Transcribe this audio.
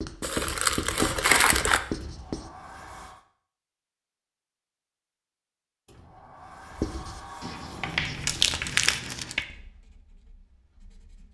(no speech)